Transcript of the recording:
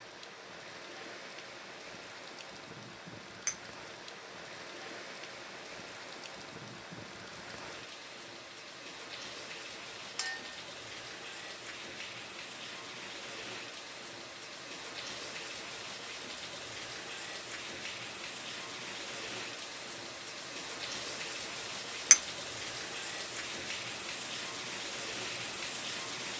(no speech)